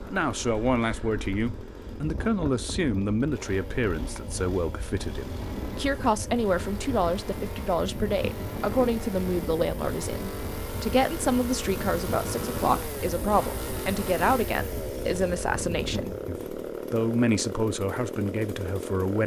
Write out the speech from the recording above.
Now, sir, one last word to you. And the Colonel assumed the military appearance that so well befitted him. Cure costs anywhere from $2 to $50 per day, according to the mood the landlord is in. To get in some of the streetcars about 6 o'clock is a problem, and to get out again is an assassination. Though many suppose her husband gave it to her for a wedding.